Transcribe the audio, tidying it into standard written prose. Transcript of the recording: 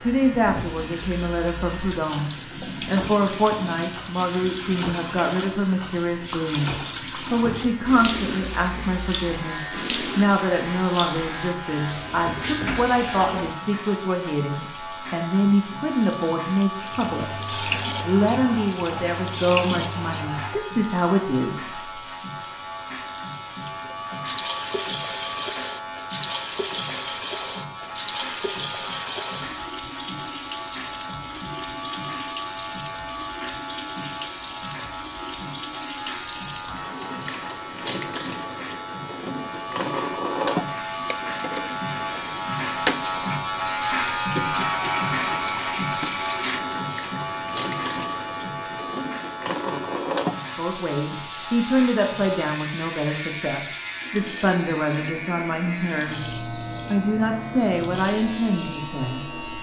2 days afterward there came a letter from Prudence, and for a fortnight Marguerite seemed to have got rid of her mysterious gloom, for which she constantly asked my forgiveness. Now that it no longer existed, I took what I thought his secrets were hidden, and then he put in a board to make trouble. Let him be worth ever so much money. This is how it is. He turned it upside down with no better success. This thunder weather gets on my nerves. I do not say what I intend to say.